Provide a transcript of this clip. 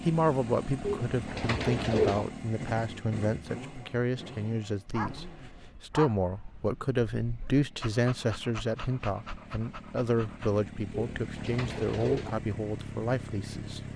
He marveled what people could have been thinking about in the past to invent such precarious tenures as these. Still more, what could have induced his ancestors at Hintok and other village people to exchange their old copyholds for life leases.